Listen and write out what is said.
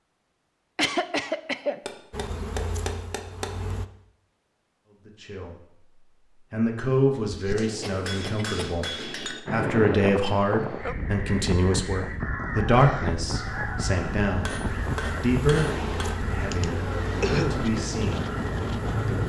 The chill. And the cove was very snug and comfortable after a day of hard and continuous work. The darkness sank down, deeper and heavier to be seen.